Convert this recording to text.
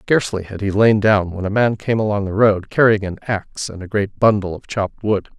Scarcely had he lain down when a man came along the road carrying an axe and a great bundle of chopped wood.